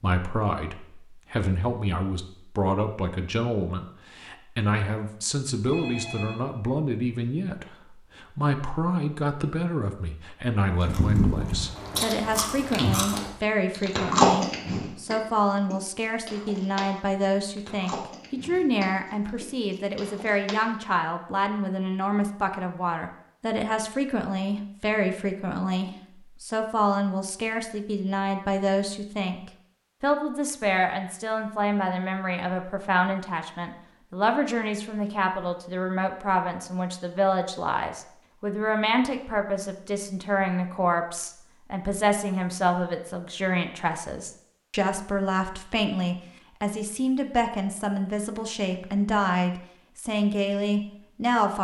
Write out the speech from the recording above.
my pride. Heaven help me, I was brought up like a gentlewoman, and I have sensibilities that are not blunted even yet. My pride got the better of me, and I left my place. But it has frequently, very frequently, so fallen will scarcely be denied by those who think. He drew near and perceived that it was a very young child laden with an enormous bucket of water. That it has frequently, very frequently, so fallen will scarcely be denied by those who think. Filled with despair and still inflamed by the memory of a profound attachment, the lover journeys from the capital to the remote province in which the village lies, with the romantic purpose of disinterring the corpse and possessing himself of its luxuriant tresses. Jasper laughed faintly as he seemed to beckon some invisible shape and died, saying gaily, "Now,